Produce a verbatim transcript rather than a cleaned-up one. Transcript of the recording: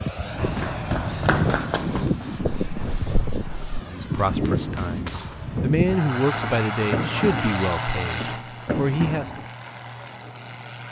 In these prosperous times, the man who works by the day should be well paid, for he has to